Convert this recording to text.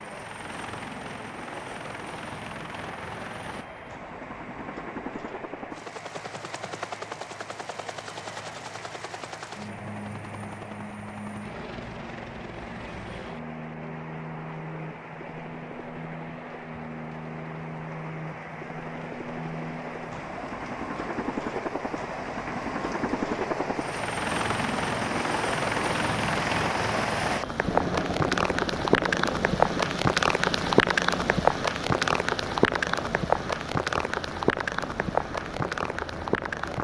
(no speech)